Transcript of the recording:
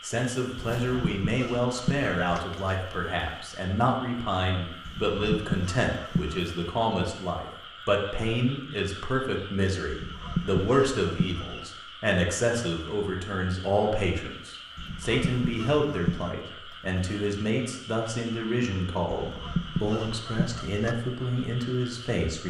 Sense of pleasure we may well spare out of life perhaps, and not repine, but live content, which is the calmest life. But pain is perfect misery, the worst of evils, and excessive overturns all patience. Satan beheld their plight, and to his mates thus in derision called. Bull expressed ineffably into his face